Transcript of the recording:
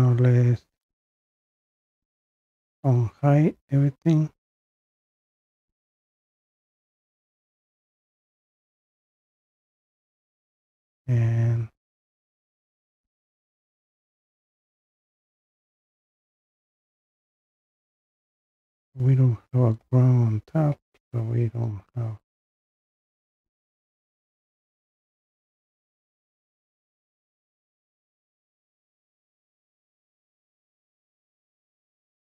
Now let's hide everything. And we don't have a ground on top, so we don't have.